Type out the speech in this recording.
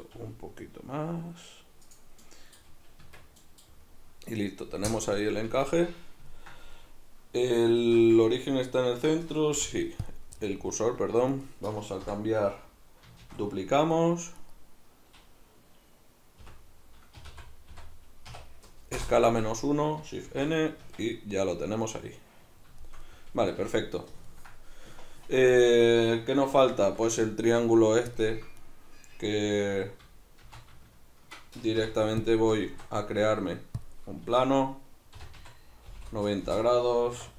un poquito más. Y listo, tenemos ahí el encaje. El origen está en el centro, sí. El cursor, perdón. Vamos a cambiar. Duplicamos. Escala -1, Shift N y ya lo tenemos ahí. Vale, perfecto. ¿Qué nos falta? Pues el triángulo este, que directamente voy a crearme un plano, 90 grados,